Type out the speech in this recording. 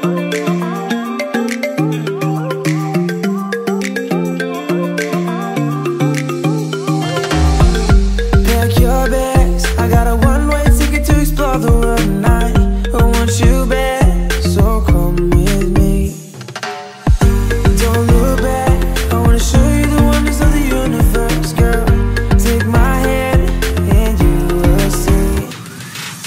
(no speech)